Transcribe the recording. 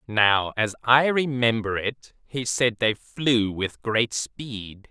Now, as I remember it, he said they flew with great speed.